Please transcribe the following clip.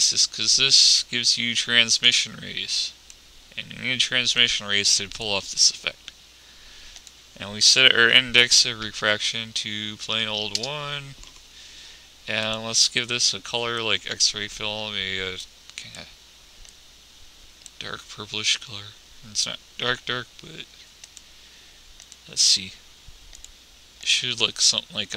is because this gives you transmission rays. And you need transmission rays to pull off this effect. And we set our index of refraction to plain old 1. And let's give this a color like X-ray film, a dark purplish color. It's not dark, but let's see. It should look something like